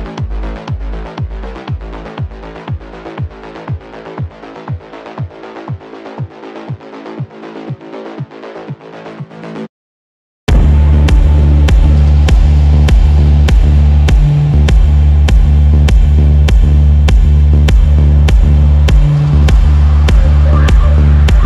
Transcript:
(no speech)